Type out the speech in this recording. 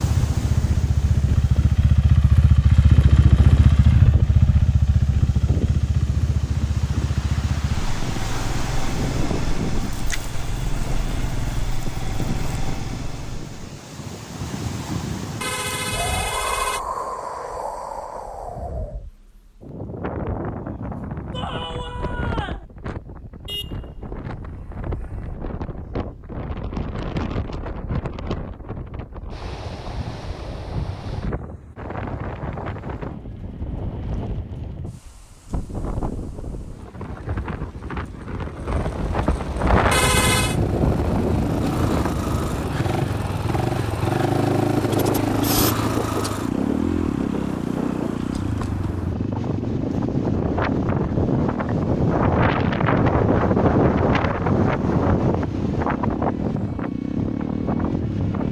(no speech)